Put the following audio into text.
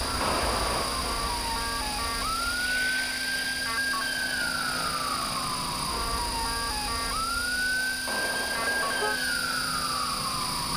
(no speech)